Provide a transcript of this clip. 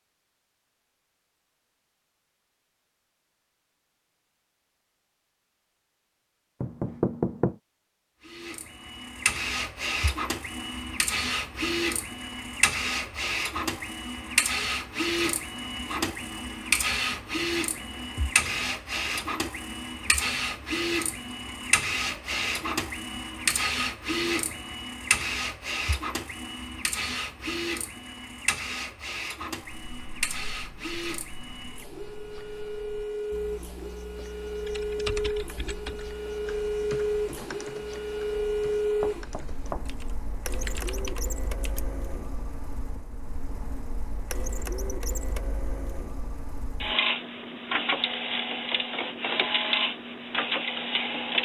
(no speech)